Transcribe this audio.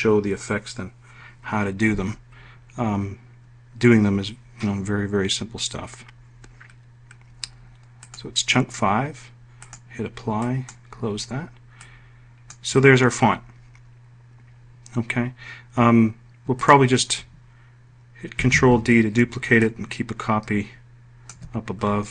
show the effects than how to do them. Doing them is very, very simple stuff. So it's chunk 5. Hit apply, close that. So there's our font. Okay. We'll probably just hit Control D to duplicate it and keep a copy up above.